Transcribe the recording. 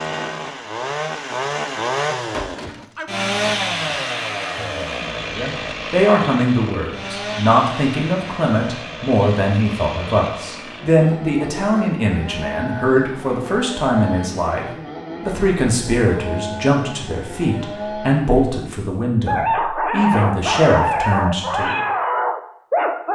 They are humming the words, not thinking of Clement more than he thought of us. Then the Italian image man heard for the first time in his life. The three conspirators jumped to their feet and bolted for the window. Even the sheriff turned to